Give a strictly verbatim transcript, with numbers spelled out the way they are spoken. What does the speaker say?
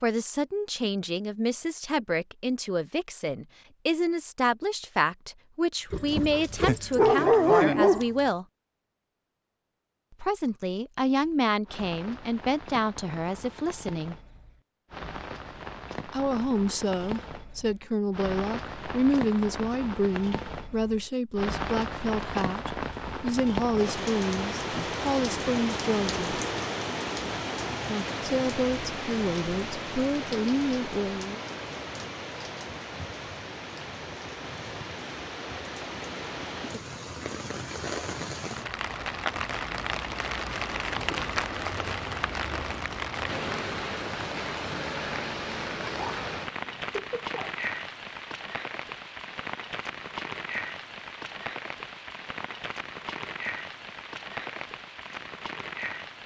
For the sudden changing of Missus Tebrick into a vixen is an established fact which we may attempt to account for as we will. Presently a young man came and bent down to her as if listening. "Our home, sir," said Colonel Blaylock, removing his wide-brimmed, rather shapeless black felt hat, "is in Holly Springs, Holly Springs, Georgia." Sailboats and whaleboats poured the lenient waves.